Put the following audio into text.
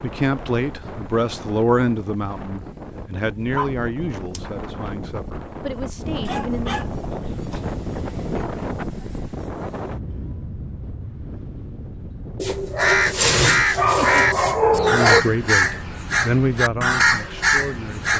We camped late, abreast the lower end of the mountain, and had nearly our usual satisfying supper. But it was staged even in the... It was a great date. Then we got on some extraordinary